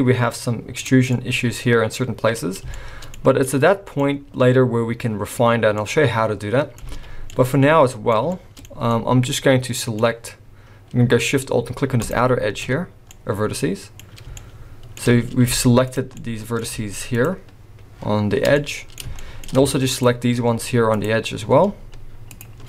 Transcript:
we have some extrusion issues here in certain places, but it's at that point later where we can refine that, and I'll show you how to do that. But for now as well, I'm just going to select, I'm going to go Shift Alt and click on this outer edge here of vertices. So we've selected these vertices here on the edge, and also just select these ones here on the edge as well.